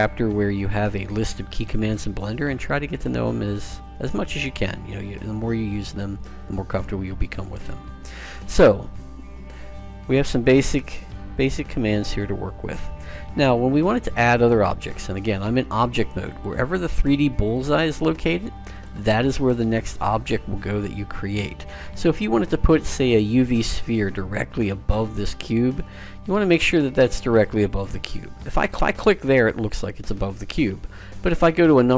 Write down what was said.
chapter where you have a list of key commands in Blender and try to get to know them as much as you can. You know, the more you use them, the more comfortable you'll become with them. So we have some basic commands here to work with. Now when we wanted to add other objects, and again I'm in object mode, wherever the 3D bullseye is located, that is where the next object will go that you create. So if you wanted to put, say, a UV sphere directly above this cube, you want to make sure that that's directly above the cube. If I click there, it looks like it's above the cube. But if I go to a number